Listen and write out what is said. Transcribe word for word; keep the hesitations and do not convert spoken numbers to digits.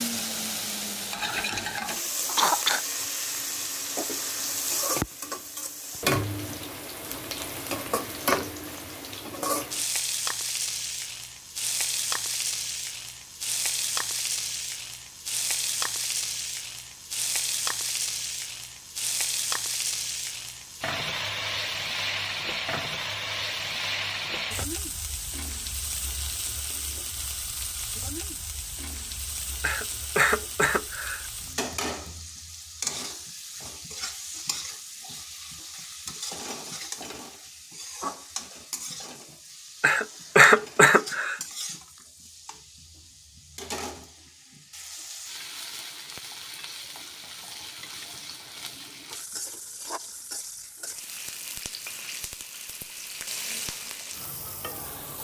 (no speech)